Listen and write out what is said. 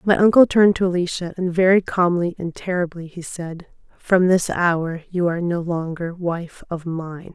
My uncle turned to Alicia, and very calmly and terribly he said, "From this hour you are no longer wife of mine."